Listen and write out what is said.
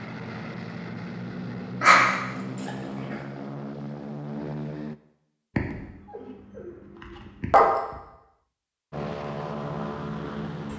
(no speech)